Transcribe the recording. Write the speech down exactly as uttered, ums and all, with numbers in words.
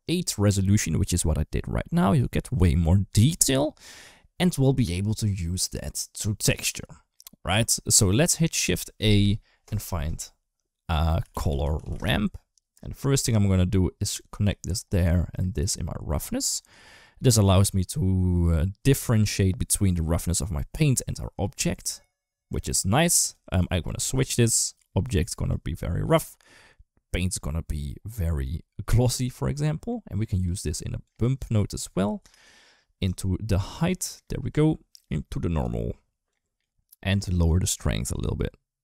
eight resolution, which is what I did right now. You'll get way more detail and we'll be able to use that to texture, right? So let's hit Shift A and find a color ramp. And the first thing I'm going to do is connect this there and this in my roughness. This allows me to uh, differentiate between the roughness of my paint and our object, which is nice. Um, I'm going to switch this. Object's going to be very rough. Paint's going to be very glossy, for example. And we can use this in a bump node as well. Into the height, there we go, into the normal. And lower the strength a little bit.